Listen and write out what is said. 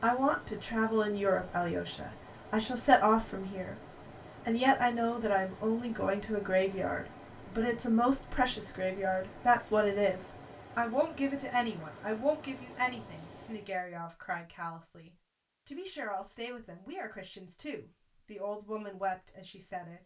I want to travel in Europe, Alyosha. I shall set off from here. And yet I know that I am only going to a graveyard. But it's a most precious graveyard, that's what it is." "I won't give it to anyone. I won't give you anything," Snegiryov cried callously. "To be sure I'll stay with them. We are Christians too." The old woman wept as she said it.